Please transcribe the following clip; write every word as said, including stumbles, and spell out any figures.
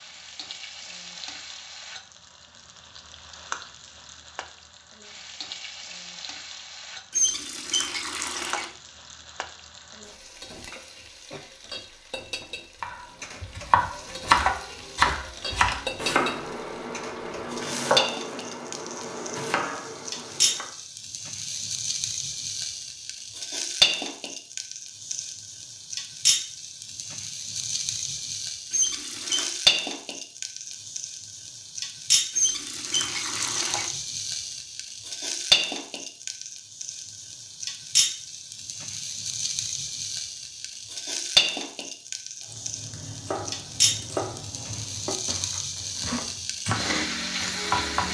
(no speech)